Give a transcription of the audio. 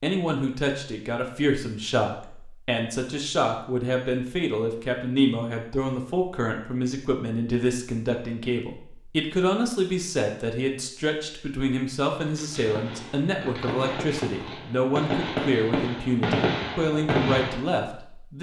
Anyone who touched it got a fearsome shock, and such a shock would have been fatal if Captain Nemo had thrown the full current from his equipment into this conducting cable. It could honestly be said that he had stretched between himself and his assailants a network of electricity no one could clear with impunity, coiling from right to left,